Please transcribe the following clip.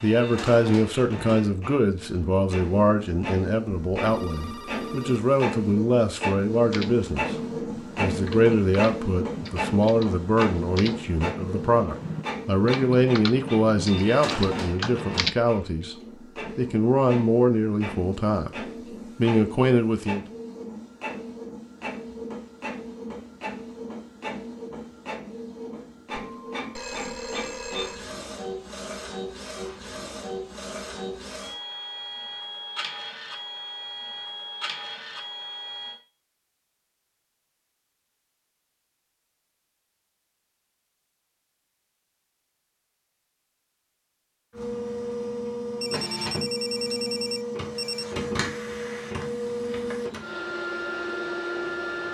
The advertising of certain kinds of goods involves a large and inevitable outlay, which is relatively less for a larger business, as the greater the output, the smaller the burden on each unit of the product. By regulating and equalizing the output in the different localities, they can run more nearly full time. Being acquainted with the